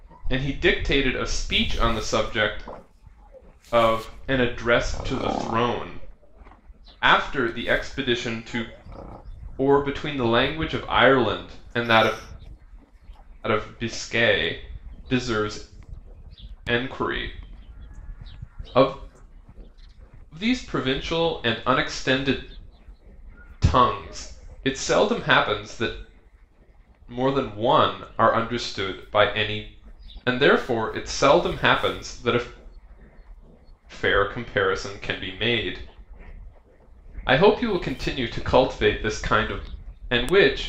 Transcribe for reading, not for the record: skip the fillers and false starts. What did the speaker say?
and he dictated a speech on the subject of an address to the throne. After the expedition or between the language of Ireland and that of Biscay, deserves enquiry. Of these provincial and unextended tongues, it seldom happens that more than one are understood by any, and therefore it seldom happens that a fair comparison can be made. I hope you will continue to cultivate this kind of, and which,